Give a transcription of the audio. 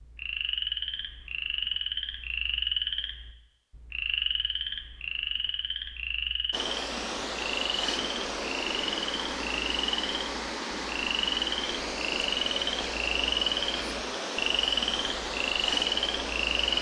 (no speech)